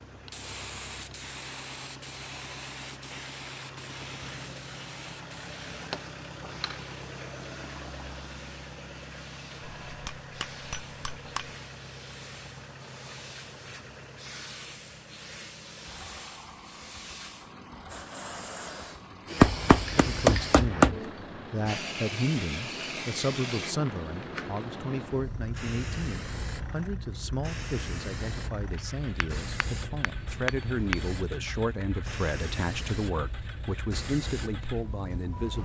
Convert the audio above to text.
Coast Anyway, that at Hindon, a suburb of Sunderland, August 24, 1918, hundreds of small fishes identified as sand eels had fallen. Threaded her needle with a short end of thread attached to the work, which was instantly pulled by an invisible